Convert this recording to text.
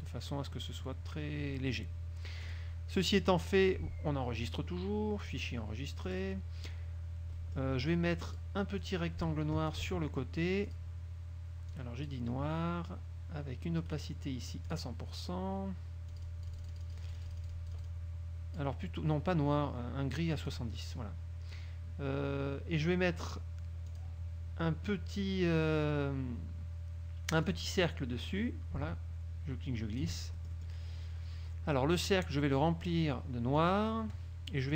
de façon à ce que ce soit très léger. Ceci étant fait, on enregistre toujours, fichier enregistré. Je vais mettre un petit rectangle noir sur le côté. Alors j'ai dit noir, avec une opacité ici à 100%. Alors plutôt, non pas noir, un gris à 70, voilà. Et je vais mettre un petit cercle dessus, voilà, je clique, je glisse. Alors le cercle, je vais le remplir de noir, et je vais